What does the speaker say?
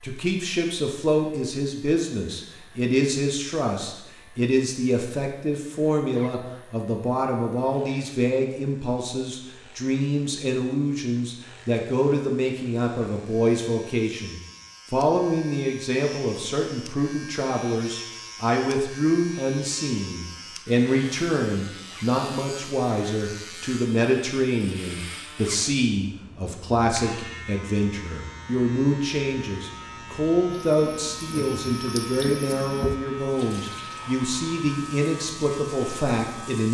To keep ships afloat is his business. It is his trust. It is the effective formula of the bottom of all these vague impulses, dreams, and illusions that go to the making up of a boy's vocation. Following the example of certain prudent travelers, I withdrew unseen and returned not much wiser to the Mediterranean, the sea of classic adventure. Your mood changes. Cold doubt steals into the very marrow of your bones. You see the inexplicable fact in an